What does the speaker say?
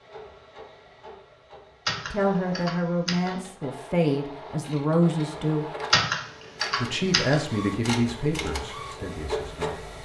Tell her that her romance will fade as the roses do. The chief asked me to give you these papers, said the assistant.